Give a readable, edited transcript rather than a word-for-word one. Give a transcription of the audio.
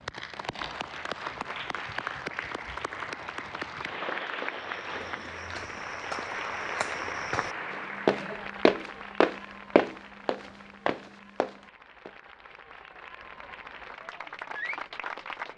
(no speech)